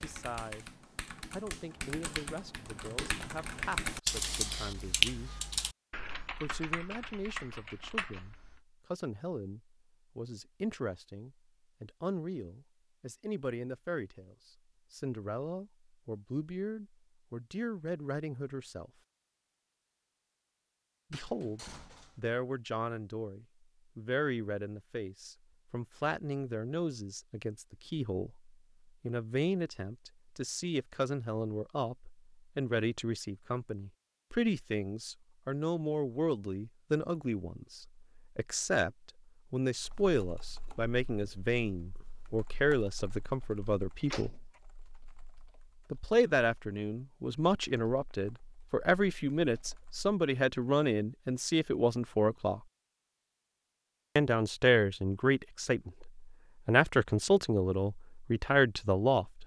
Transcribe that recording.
Besides, I don't think any of the rest of the girls have half such good times as we. For to the imaginations of the children, Cousin Helen was as interesting and unreal as anybody in the fairy tales, Cinderella, or Bluebeard, or dear Red Riding Hood herself. Behold, there were John and Dorry, very red in the face, from flattening their noses against the keyhole, in a vain attempt to see if Cousin Helen were up and ready to receive company. Pretty things are no more worldly than ugly ones, except when they spoil us by making us vain or careless of the comfort of other people. The play that afternoon was much interrupted, for every few minutes somebody had to run in and see if it wasn't 4 o'clock. I ran downstairs in great excitement, and after consulting a little, retired to the loft